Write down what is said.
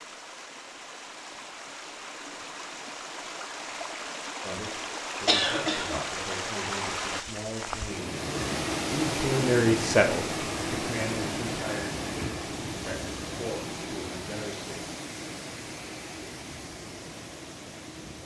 Very settled.